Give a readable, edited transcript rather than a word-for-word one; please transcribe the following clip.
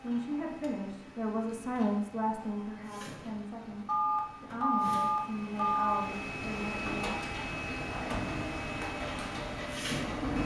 When she had finished, there was a silence lasting perhaps 10 seconds. The hour seemed like hours.